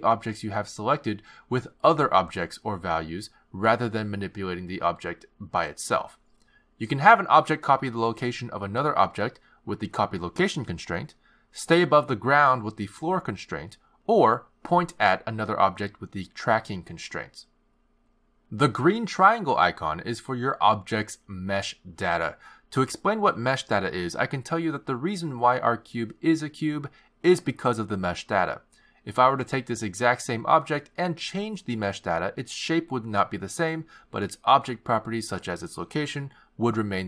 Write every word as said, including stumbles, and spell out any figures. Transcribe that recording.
objects you have selected with other objects or values rather than manipulating the object by itself. You can have an object copy the location of another object with the copy location constraint, stay above the ground with the floor constraint, or point at another object with the tracking constraints. The green triangle icon is for your object's mesh data. To explain what mesh data is, I can tell you that the reason why our cube is a cube is because of the mesh data. If I were to take this exact same object and change the mesh data, its shape would not be the same, but its object properties such as its location would remain